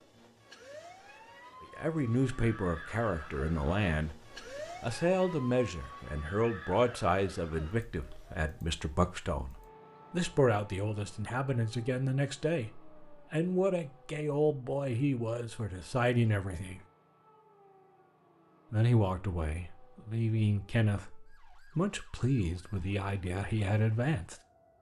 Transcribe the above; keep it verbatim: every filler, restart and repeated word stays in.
Every newspaper of character in the land assailed the measure and hurled broadsides of invective at Mister Buckstone. This brought out the oldest inhabitants again the next day, and what a gay old boy he was for deciding everything. Then he walked away, leaving Kenneth much pleased with the idea he had advanced.